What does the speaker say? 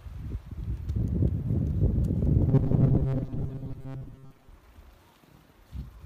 (no speech)